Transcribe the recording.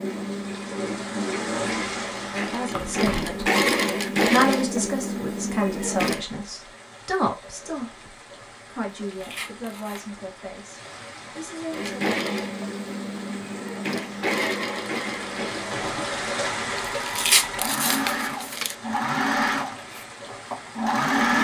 Nana was disgusted with his candid selfishness. Stop, stop, cried Juliet, the blood rising to her face. This is it.